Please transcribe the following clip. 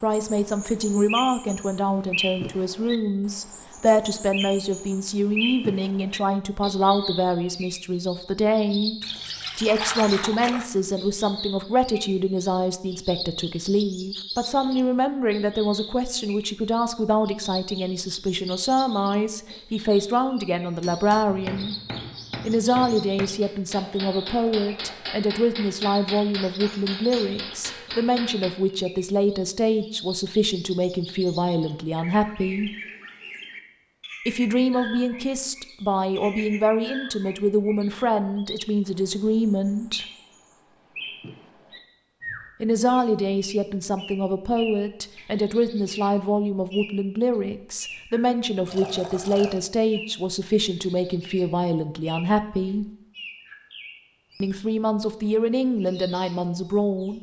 Bryce made some fitting remark and went out and home to his rooms, there to spend most of the ensuing evening in trying to puzzle out the various mysteries of the day. T. X. nodded to Mansus, and with something of gratitude in his eyes the inspector took his leave. But suddenly remembering that there was a question which he could ask without exciting any suspicion or surmise, he faced round again on the librarian. In his early days he had been something of a poet, and had written a slight volume of woodland lyrics, the mention of which at this later stage was sufficient to make him feel violently unhappy. If you dream of being kissed by or being very intimate with a woman friend, it means a disagreement. In his early days he had been something of a poet, and had written a slight volume of woodland lyrics, the mention of which at this later stage was sufficient to make him feel violently unhappy. 3 months of the year in England and 9 months abroad.